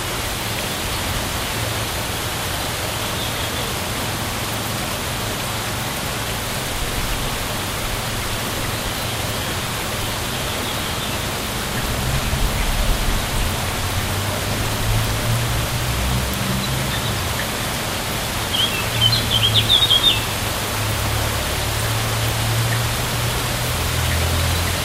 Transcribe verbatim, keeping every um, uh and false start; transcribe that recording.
(no speech)